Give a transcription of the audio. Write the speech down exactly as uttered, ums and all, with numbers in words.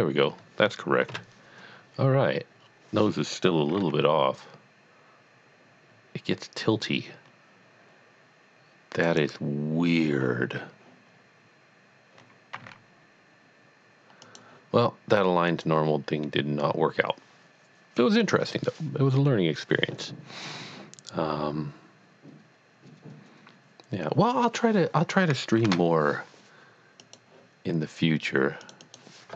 There we go. That's correct. All right. Nose is still a little bit off. It gets tilty. That is weird. Well, that aligned to normal thing did not work out. It was interesting, though. It was a learning experience. Um, yeah. Well, I'll try to I'll try to stream more in the future.